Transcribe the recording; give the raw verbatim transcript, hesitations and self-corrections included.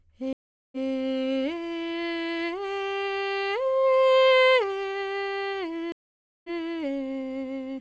(no speech)